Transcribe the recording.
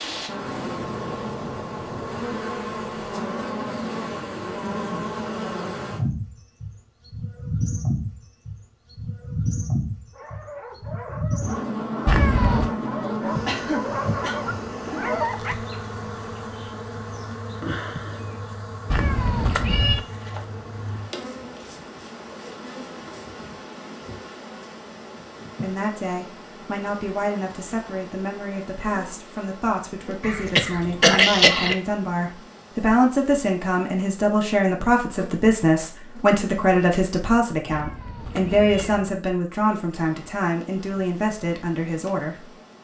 In that day might not be wide enough to separate the memory of the past from the thoughts which were busy this morning in the mind of Henry Dunbar. The balance of this income and his double share in the profits of the business went to the credit of his deposit account, and various sums have been withdrawn from time to time and duly invested under his order.